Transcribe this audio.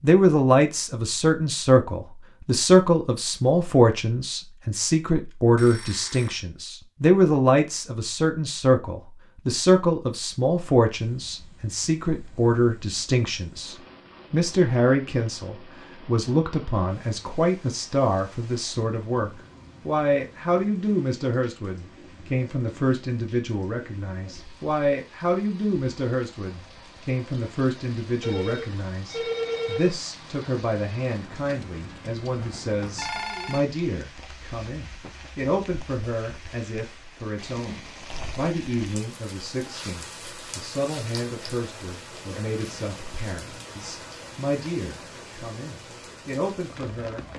They were the lights of a certain circle, the circle of small fortunes and secret order distinctions. They were the lights of a certain circle, the circle of small fortunes and secret order distinctions. Mr. Harry Kinsell was looked upon as quite a star for this sort of work. "Why, how do you do, Mr. Hurstwood?" came from the first individual recognized. "Why, how do you do, Mr. Hurstwood?" came from the first individual recognized. This took her by the hand kindly, as one who says, "My dear, come in." It opened for her as if for its own. By the evening of the 16th, the subtle hand of Hurstwood had made itself apparent. "My dear, come in." It opened for her